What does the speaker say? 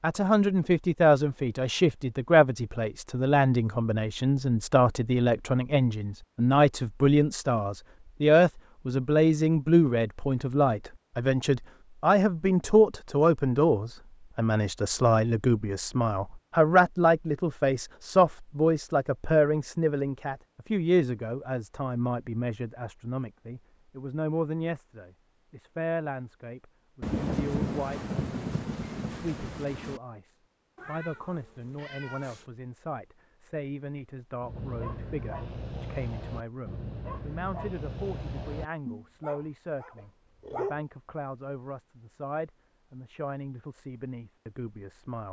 At 150,000 feet, I shifted the gravity plates to the landing combinations and started the electronic engines. A night of brilliant stars. The Earth was a blazing blue-red point of light. I ventured, "I have been taught to open doors." I managed a sly, lugubrious smile. Her rat-like little face, soft voice like a purring, snivelling cat. A few years ago, as time might be measured astronomically, it was no more than yesterday. This fair landscape was concealed white sweep of glacial ice. Neither Coniston nor anyone else was in sight, save Anita's dark-robed figure, which came into my room. We mounted at a 40-degree angle, slowly circling, with a bank of clouds over us to the side, and the shining little sea beneath. A lugubrious smile.